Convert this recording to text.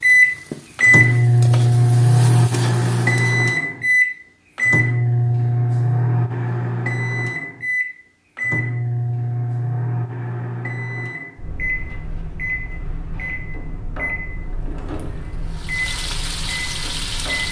(no speech)